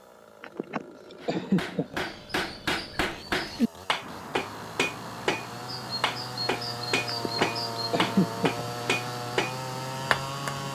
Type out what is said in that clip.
(no speech)